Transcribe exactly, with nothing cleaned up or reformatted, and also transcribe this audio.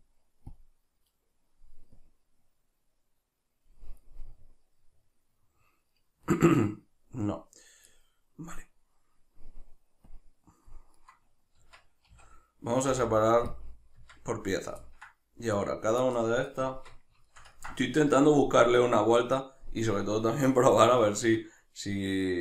No. Vale. Vamos a separar por pieza. Y ahora, cada una de estas, estoy intentando buscarle una vuelta y sobre todo también probar a ver si, si